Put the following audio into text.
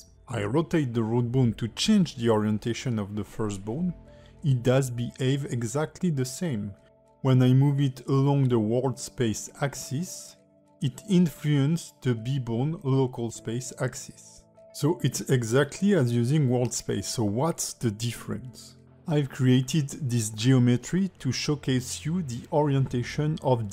I rotate the root bone to change the orientation of the first bone. It does behave exactly the same. When I move it along the world space axis, it influences the B-bone local space axis. So it's exactly as using world space. So what's the difference? I've created this geometry to showcase you the orientation of